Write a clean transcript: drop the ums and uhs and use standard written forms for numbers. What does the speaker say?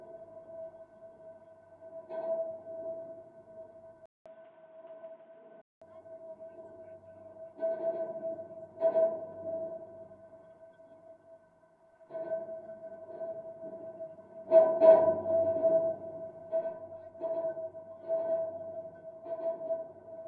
(no speech)